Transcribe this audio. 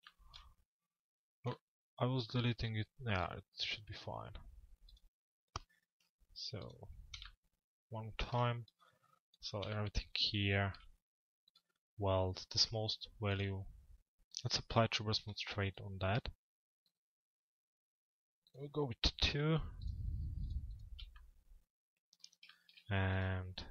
I was deleting it. Yeah, it should be fine. So one more time. So everything here. Well, this most value. Let's apply traverse mode straight on that. We'll go with 2. And